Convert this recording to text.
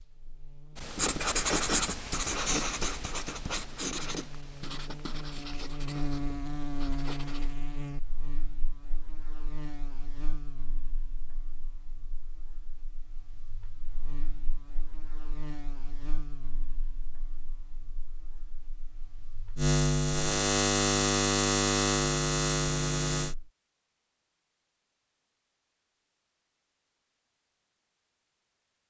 (no speech)